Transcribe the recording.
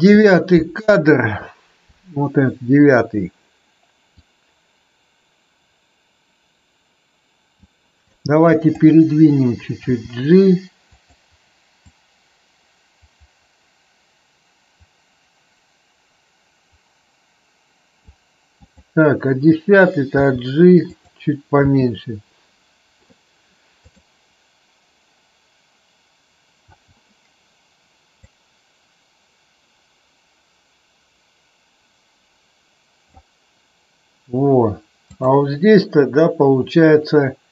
9-й кадр, вот этот 9-й. Давайте передвинем чуть-чуть G. Так, а 10-й-то от G чуть поменьше. Во. А вот здесь-то, да, получается